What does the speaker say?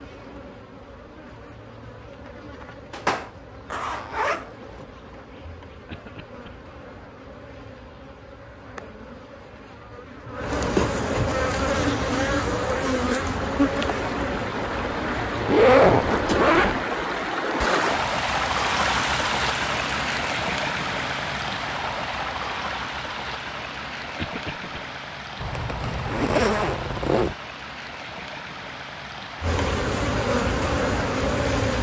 (no speech)